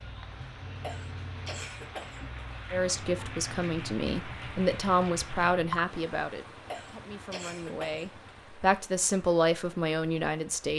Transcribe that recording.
Rarest gift was coming to me, and that Tom was proud and happy about it. It kept me from running away, back to the simple life of my own United States.